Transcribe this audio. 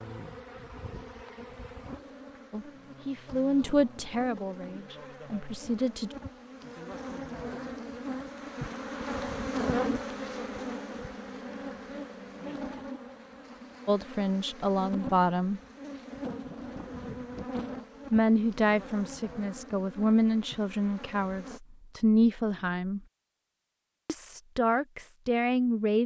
He flew into a terrible rage and proceeded to... gold fringe along the bottom. Men who die from sickness go with women and children and cowards to Niflheim. Stark, staring,